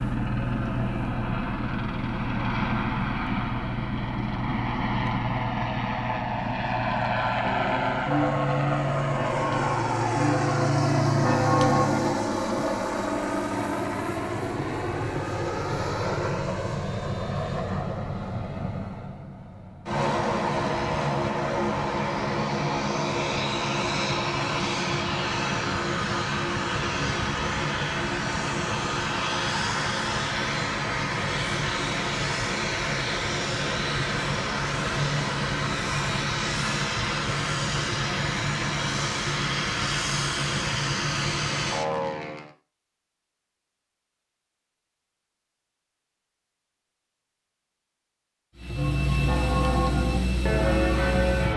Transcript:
(no speech)